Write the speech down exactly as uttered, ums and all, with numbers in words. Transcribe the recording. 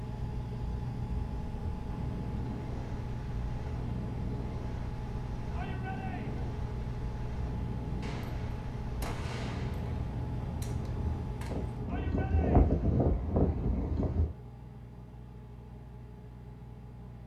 (no speech)